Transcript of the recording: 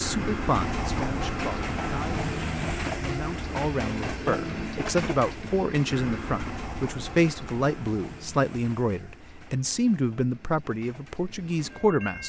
super fine Spanish cloth mounted all round with fur, except about 4 inches in the front, which was faced with light blue, slightly embroidered, and seemed to have been the property of a Portuguese quartermaster.